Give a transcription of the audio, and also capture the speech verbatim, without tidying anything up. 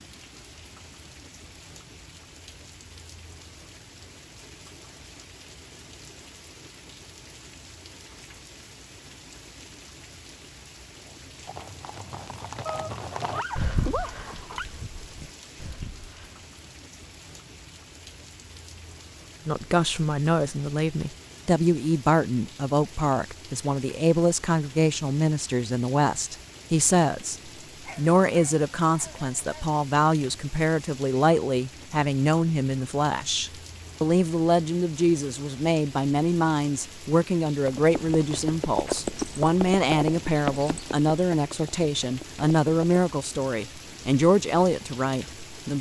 Not gush from my nose and relieve me. W E Barton of Oak Park is one of the ablest congregational ministers in the West. He says, "Nor is it of consequence that Paul values comparatively lightly having known him in the flesh. I believe the legend of Jesus was made by many minds working under a great religious impulse, one man adding a parable, another an exhortation, another a miracle story, and George Eliot to write,